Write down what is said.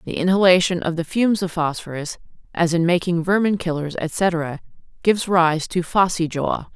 The inhalation of the fumes of phosphorus, as in making vermin killers, etc., gives rise to phosyjoa.